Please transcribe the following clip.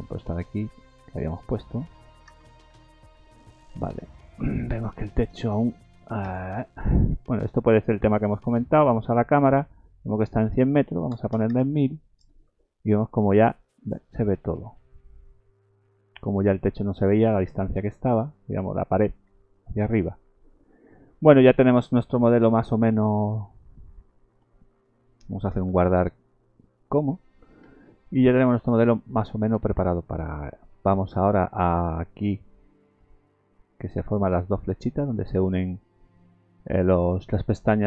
por esta de aquí que habíamos puesto. Vale, vemos que el techo aún... bueno, esto puede ser el tema que hemos comentado. Vamos a la cámara, vemos que está en 100 metros, vamos a ponerla en 1000 y vemos como ya se ve todo. Como ya el techo no se veía a la distancia que estaba, digamos la pared hacia arriba. Bueno, ya tenemos nuestro modelo más o menos. Vamos a hacer un guardar como. Y ya tenemos nuestro modelo más o menos preparado para... Vamos ahora a aquí, que se forman las dos flechitas donde se unen las pestañas